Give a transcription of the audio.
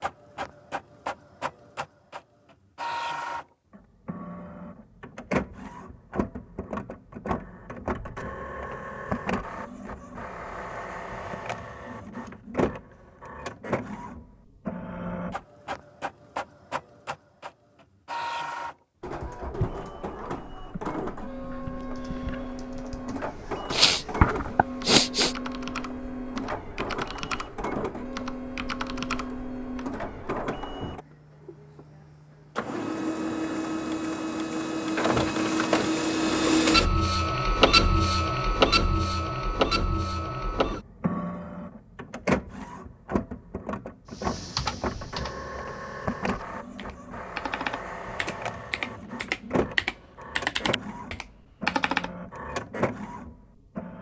(no speech)